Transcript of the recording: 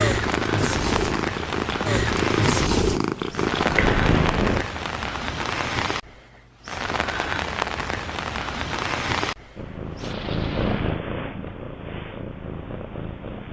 (no speech)